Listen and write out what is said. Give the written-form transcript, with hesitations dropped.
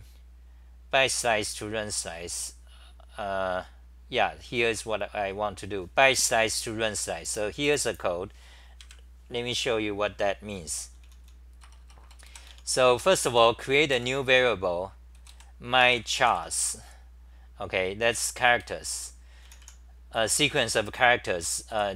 batch size to run size. Yeah, here's what I want to do, batch size to run size. So here's a code. Let me show you what that means. So first of all, create a new variable, my chars. Okay, that's characters, a sequence of characters